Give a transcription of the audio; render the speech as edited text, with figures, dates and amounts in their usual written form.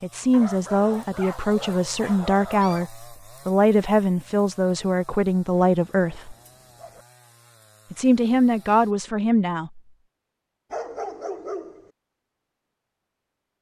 It seems as though, at the approach of a certain dark hour, the light of heaven fills those who are quitting the light of earth. It seemed to him that God was for him now.